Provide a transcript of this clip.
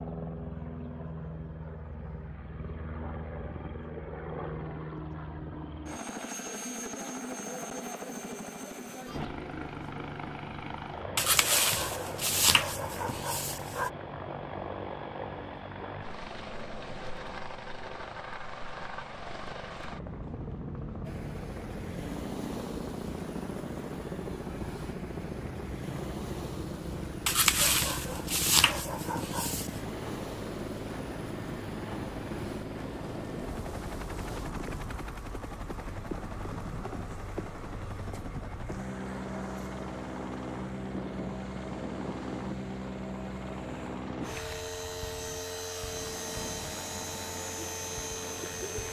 (no speech)